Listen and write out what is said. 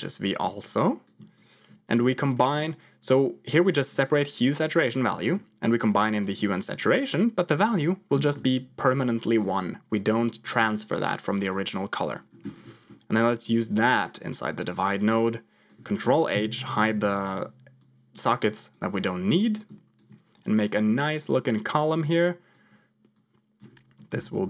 is V also. And we combine, so here we just separate hue saturation value, and we combine in the hue and saturation, but the value will just be permanently 1. We don't transfer that from the original color. And then let's use that inside the divide node. Control H, hide the sockets that we don't need, and make a nice looking column here. This will